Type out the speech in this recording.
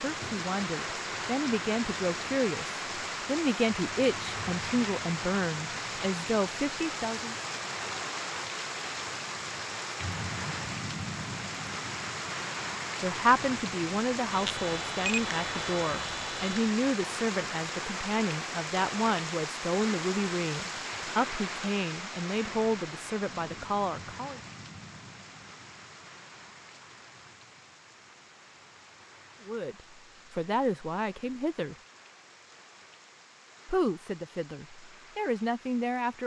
First he wondered, then he began to grow curious. Then he began to itch and tingle and burn, as though 50,000... There happened to be one of the household standing at the door, and he knew the servant as the companion of that one who had stolen the ruby ring. Up he came, and laid hold of the servant by the collar, calling... Wood, for that is why I came hither. Pooh, said the fiddler, there is nothing there after